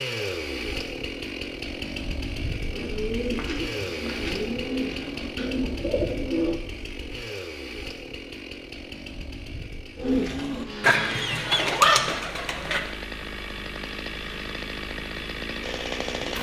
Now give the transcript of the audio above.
(no speech)